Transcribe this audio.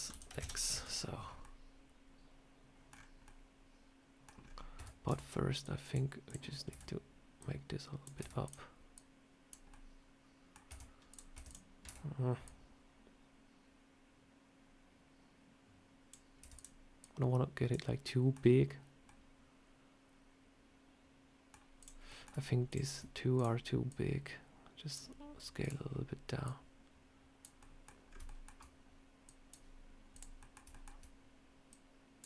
decks. So, but first I think we just need to make this a little bit up. I don't want to get it like too big. I think these two are too big. Just scale a little bit down.